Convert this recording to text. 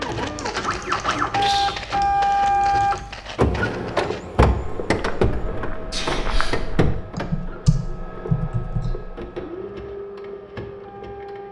(no speech)